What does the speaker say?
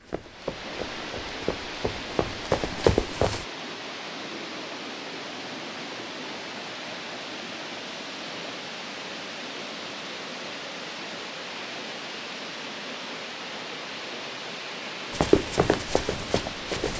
(no speech)